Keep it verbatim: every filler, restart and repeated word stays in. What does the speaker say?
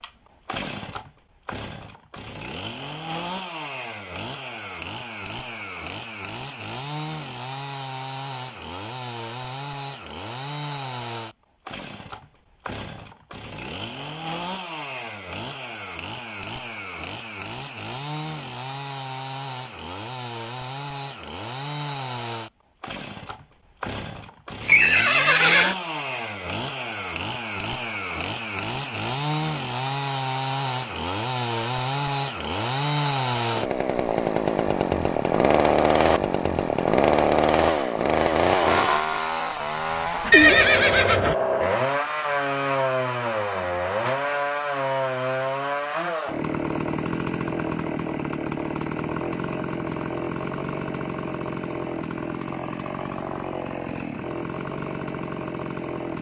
(no speech)